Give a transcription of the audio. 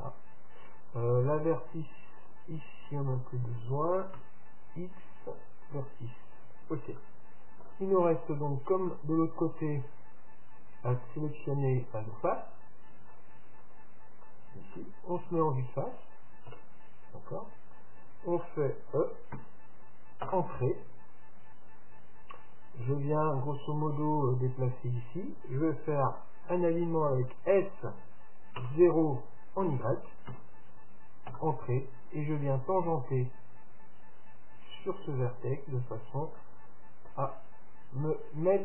La vertice, ici on n'a plus besoin. X, vertice. Ok. Il nous reste donc, comme de l'autre côté, à sélectionner la face. Ici, on se met en vue de face. D'accord. On fait entrée. Je viens grosso modo déplacer ici. Je vais faire un alignement avec S0 en Y. Entrée. Et je viens tangenter sur ce vertex de façon à me mettre